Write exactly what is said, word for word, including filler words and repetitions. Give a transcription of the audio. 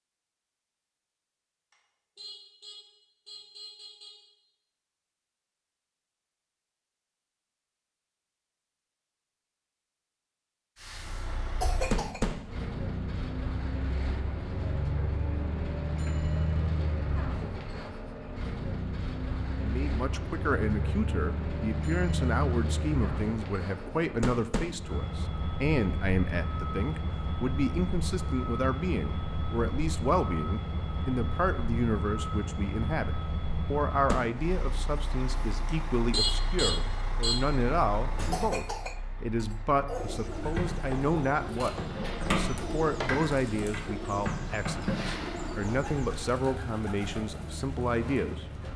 Much quicker and acuter, the appearance and outward scheme of things would have quite another face to us, and, I am apt to think, would be inconsistent with our being, or at least well-being, in the part of the universe which we inhabit. For our idea of substance is equally obscure, or none at all, to both. It is but a supposed I know not what, to support those ideas we call accidents, are nothing but several combinations of simple ideas,